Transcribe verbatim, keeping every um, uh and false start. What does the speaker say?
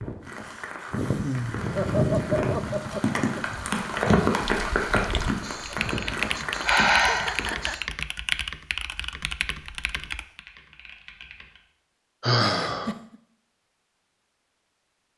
(no speech)